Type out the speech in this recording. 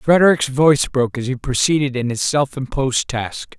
Frederick's voice broke as he proceeded in his self-imposed task.